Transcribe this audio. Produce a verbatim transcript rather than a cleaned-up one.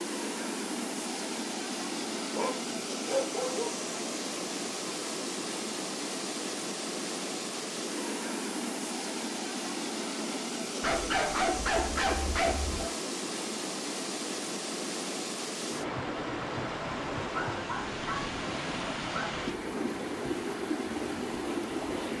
(no speech)